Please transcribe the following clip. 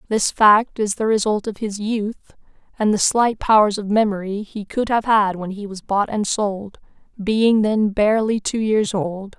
This fact is the result of his youth, and the slight powers of memory he could have had when he was bought and sold, being then barely 2 years old.